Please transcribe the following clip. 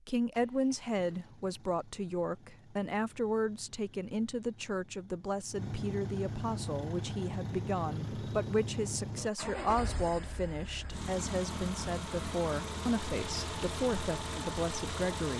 King Edwin's head was brought to York, and afterwards taken into the church of the blessed Peter the Apostle, which he had begun, but which his successor Oswald finished, as has been said before. Boniface, the fourth after the blessed Gregory,